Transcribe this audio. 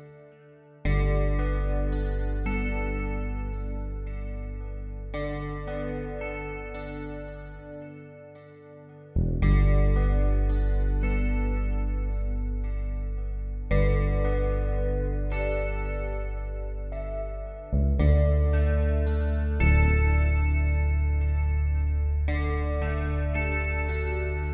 (no speech)